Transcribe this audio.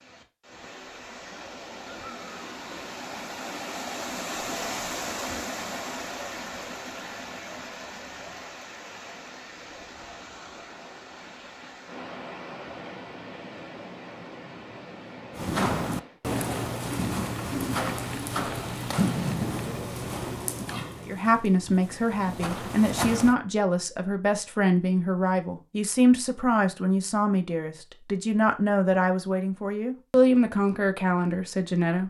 Your happiness makes her happy, and that she is not jealous of her best friend being her rival. You seemed surprised when you saw me, dearest. Did you not know that I was waiting for you? William the Conqueror calendar, said Janetta.